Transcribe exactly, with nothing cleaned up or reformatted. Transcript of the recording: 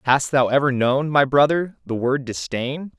Hast thou ever known, my brother, the word disdain?